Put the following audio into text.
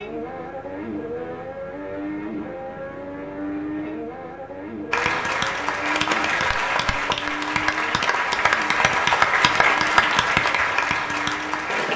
(no speech)